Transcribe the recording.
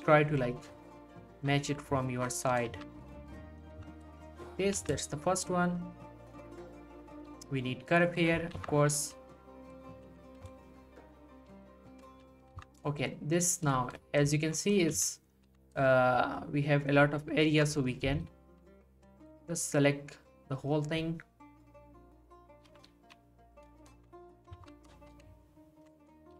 try to like match it from your side. Yes, that's the first one. We need curve here, of course. Okay, this now, as you can see, is we have a lot of area, so we can just select the whole thing.